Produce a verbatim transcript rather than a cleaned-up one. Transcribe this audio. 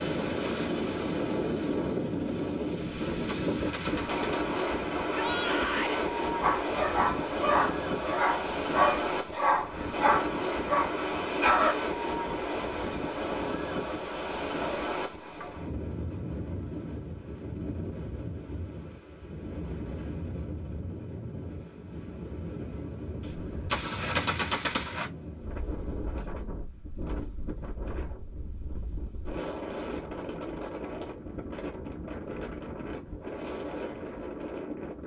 (no speech)